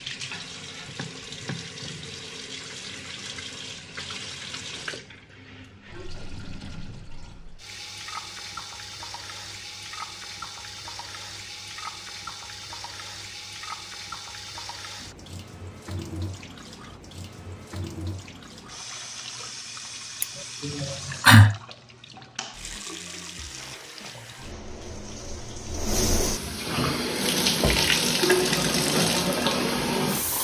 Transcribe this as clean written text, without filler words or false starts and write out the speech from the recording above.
(no speech)